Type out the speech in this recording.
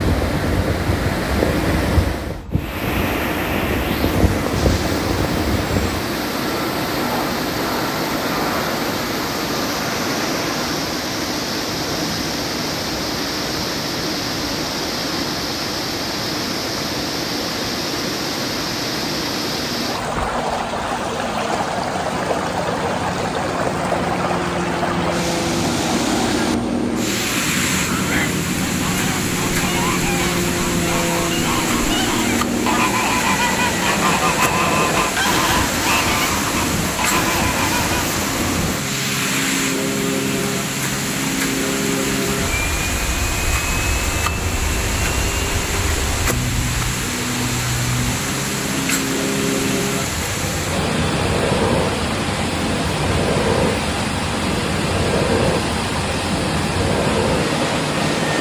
(no speech)